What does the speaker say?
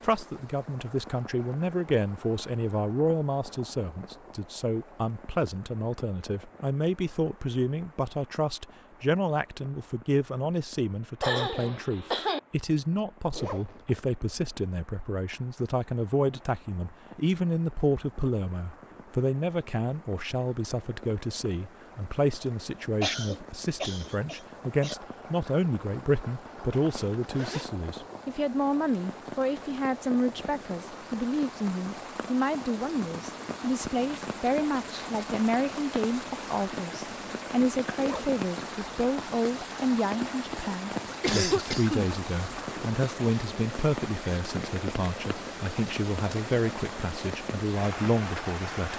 Trust that the government of this country will never again force any of our royal master's servants to so unpleasant an alternative. I may be thought presuming, but I trust General Acton will forgive an honest seaman for telling plain truth. It is not possible, if they persist in their preparations, that I can avoid attacking them, even in the port of Palermo, for they never can or shall be suffered to go to sea, and placed in a situation of assisting the French against not only Great Britain, but also the two Sicilies. If he had more money, or if he had some rich backers who believed in him, he might do wonders. He displays very much like the American game of authors, and is a great favorite with both old and young in Japan. It was 3 days ago, and as the wind has been perfectly fair since her departure, I think she will have a very quick passage and arrive long before this letter